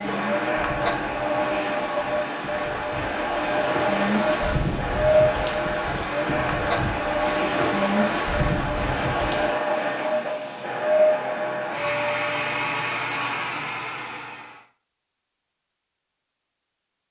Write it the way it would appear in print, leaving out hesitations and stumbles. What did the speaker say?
(no speech)